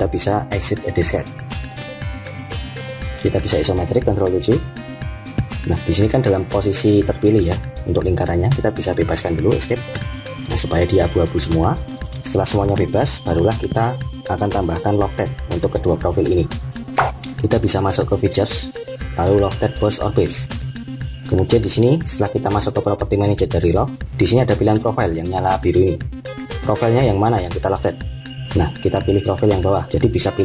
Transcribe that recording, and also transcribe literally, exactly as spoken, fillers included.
kita bisa exit edit escape. Kita bisa isometrik kontrol tujuh. Nah, di sini kan dalam posisi terpilih ya untuk lingkarannya, kita bisa bebaskan dulu escape. Nah, supaya dia abu-abu semua. Setelah semuanya bebas, barulah kita akan tambahkan Lofted untuk kedua profil ini. Kita bisa masuk ke features, lalu Lofted Boss or Base. Kemudian di sini setelah kita masuk ke property manager dari Loft, di sini ada pilihan profile yang nyala biru ini. Profilnya yang mana yang kita Lofted? Nah, kita pilih profil yang bawah, jadi bisa pilih